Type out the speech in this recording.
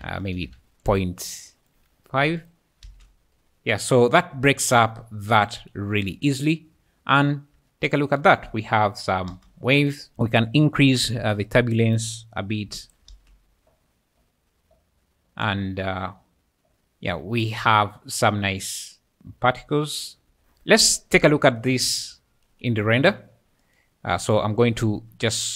maybe 0.5. Yeah, so that breaks up that really easily. And take a look at that. We have some waves. We can increase the turbulence a bit. And yeah, we have some nice particles. Let's take a look at this in the render. So I'm going to just